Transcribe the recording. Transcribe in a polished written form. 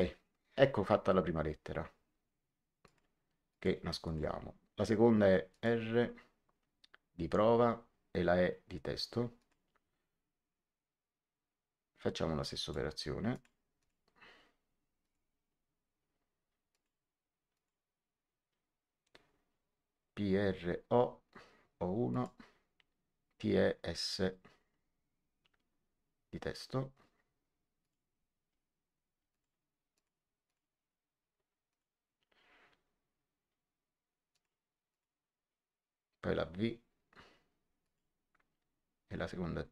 Ecco fatta la prima lettera, che nascondiamo. La seconda è R di prova e la E di testo. Facciamo la stessa operazione. PRO O1 TES di testo. Poi la V e la seconda